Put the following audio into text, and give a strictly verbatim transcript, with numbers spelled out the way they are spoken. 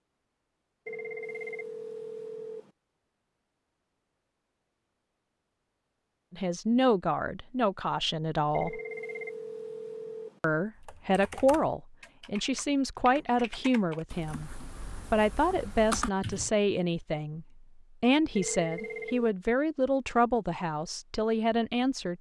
Has no guard, no caution at all. Her had a quarrel, and she seems quite out of humor with him. But I thought it best not to say anything. And he said he would very little trouble the house till he had an answer